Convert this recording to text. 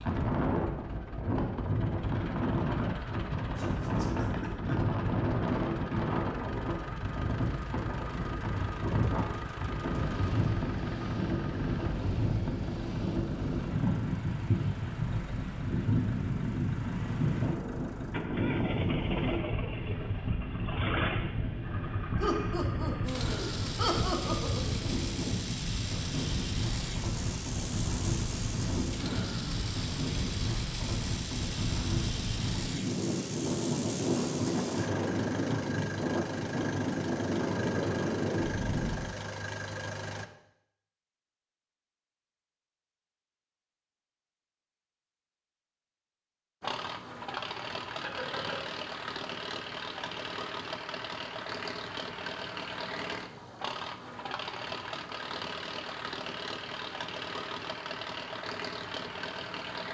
(no speech)